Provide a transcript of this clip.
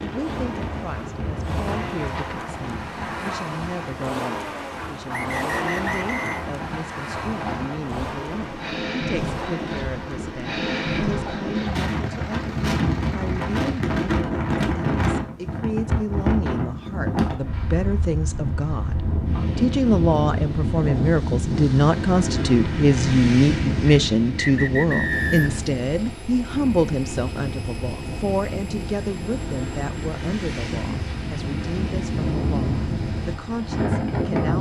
We think of Christ as all here depicts him. We shall never go wrong. We shall never be in danger of misconstruing the meaning of the word. He takes good care of his family and is kind and helpful to others. By revealing God, it creates a longing in the heart for the better things of God. Teaching the law and performing miracles did not constitute his unique mission to the world. Instead, he humbled himself under the law, for and together with them that were under the law, has redeemed us from the law. The conscience can now